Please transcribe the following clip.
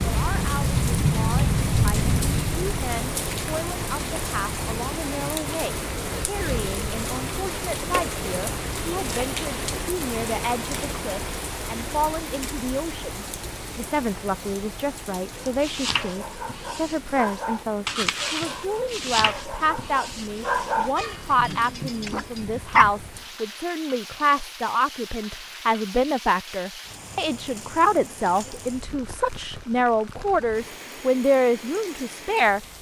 Our alley is broad, tight, two men toiling up the path along a narrow way, carrying an unfortunate sightseer who had ventured too near the edge of the cliff and fallen into the ocean. The seventh, luckily, was just right, so there she stayed, said her prayers, and fell asleep. The refueling grouch passed out to me one hot afternoon from this house would certainly class the occupant as a benefactor. It should crowd itself into such narrow quarters when there is room to spare